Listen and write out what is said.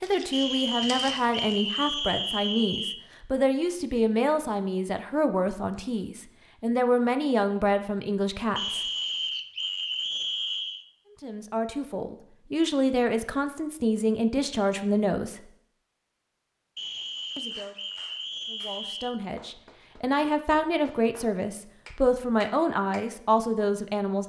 Hitherto, we have never had any half-bred Siamese, but there used to be a male Siamese at Herworth on Tees, and there were many young bred from English cats. Symptoms are twofold. Usually there is constant sneezing and discharge from the nose. Years ago, the Walsh Stonehenge, and I have found it of great service, both for my own eyes, also those of animals